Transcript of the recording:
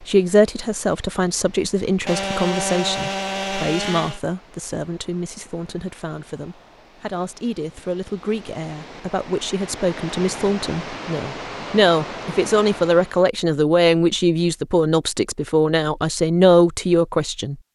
She exerted herself to find subjects of interest for conversation, praised Martha, the servant whom Mrs. Thornton had found for them, had asked Edith for a little Greek air about which she had spoken to Miss Thornton. No, if it's only for the recollection of the way in which you've used the poor knobsticks before now, I say no to your question.